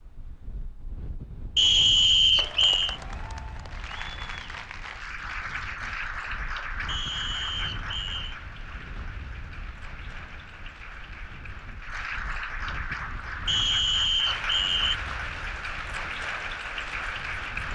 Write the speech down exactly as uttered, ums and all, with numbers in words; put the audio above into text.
(no speech)